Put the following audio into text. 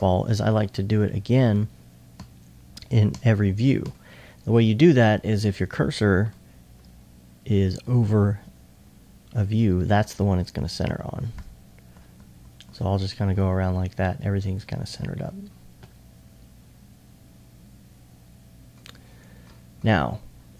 trackball is I like to do it again in every view. The way you do that is if your cursor is over a view, that's the one it's going to center on. So I'll just kind of go around like that. Everything's kind of centered up. Now,